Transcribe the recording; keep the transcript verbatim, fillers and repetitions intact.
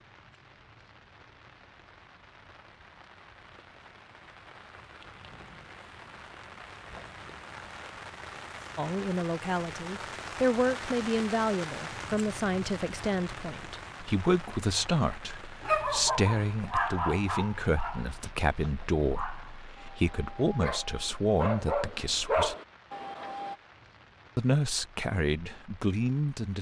In a locality, their work may be invaluable from the scientific standpoint. He woke with a start, staring at the waving curtain of the cabin door. He could almost have sworn that the kiss was... The nurse carried gleamed and